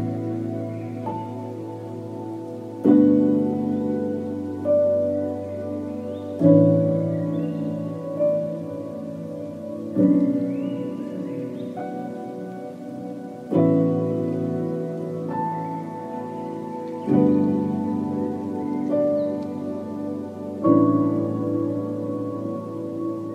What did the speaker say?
(no speech)